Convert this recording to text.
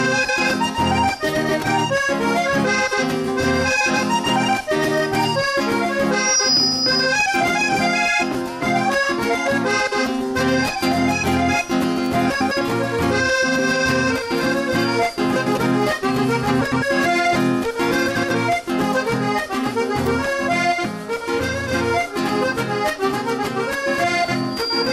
(no speech)